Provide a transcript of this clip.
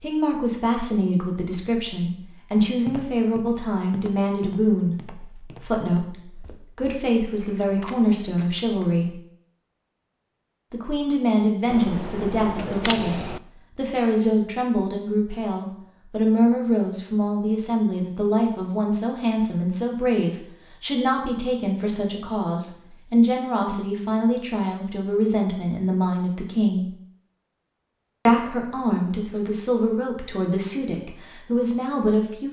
Hingmark was fascinated with the description, and choosing a favorable time demanded a boon. [Footnote: Good faith was the very cornerstone of chivalry.] The queen demanded vengeance for the death of her brother. The fair Isoude trembled and grew pale, but a murmur rose from all the assembly that the life of one so handsome and so brave should not be taken for such a cause, and generosity finally triumphed over resentment in the mind of the king. Back her arm to throw the silver rope toward the Su dic, who was now but a few